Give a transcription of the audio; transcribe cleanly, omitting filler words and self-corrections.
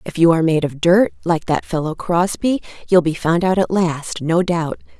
If you are made of dirt, like that fellow Crosby, you'll be found out at last, no doubt.